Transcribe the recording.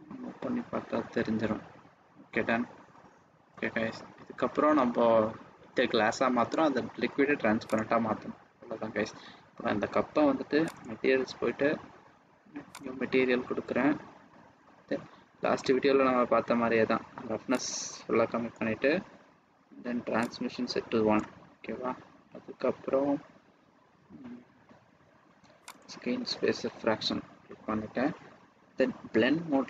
நம்ம பண்ணி பார்த்தா தெரிஞ்சிடும். Okay done. ஓகே கைஸ், இதுக்கப்புறம் நம்ம இதை கிளாஸாக மாத்திரம் அதை லிக்விடை டிரான்ஸ்பரண்ட்டாக மாற்றணும். அவ்வளோதான் கைஸ். இப்போ நான் இந்த கப்பை வந்துட்டு மெட்டீரியல்ஸ் போயிட்டு நியூ மெட்டீரியல் கொடுக்குறேன். லாஸ்ட் வீடியோவில் நம்ம பார்த்த மாதிரியே தான் ரஃப்னஸ் ஃபுல்லாக கம்மி பண்ணிவிட்டு தென் டிரான்ஸ்மிஷன் செட் டு 1. ஓகேவா? அதுக்கப்புறம் ஸ்க்ரீன் ஸ்பேஸ் ஃப்ராக்ஷன் கிளிக் பண்ணிட்டேன். தென் பிளெண்ட் மோட்